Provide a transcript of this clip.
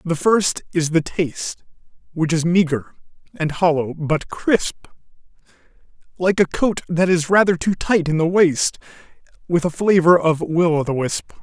The first is the taste, which is meager and hollow, but crisp, like a coat that is rather too tight in the waist, with a flavor of will-o'-the-wisp.